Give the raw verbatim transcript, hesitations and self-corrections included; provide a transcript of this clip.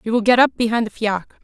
We will get up behind the fiacre.